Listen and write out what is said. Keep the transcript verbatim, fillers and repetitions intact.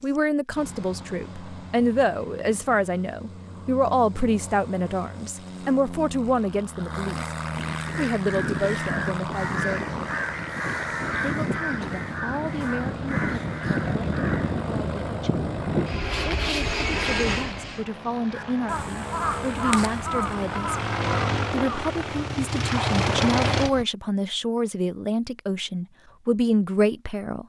We were in the constable's troop, and though, as far as I know, we were all pretty stout men-at-arms, and were four to one against them at the least, we had little to boast of when the fight was over. They will tell me that all the American Republic if the Republics of the West were to fall into anarchy, or to be mastered by a despot, the Republican institutions which now flourish upon the shores of the Atlantic Ocean would be in great peril.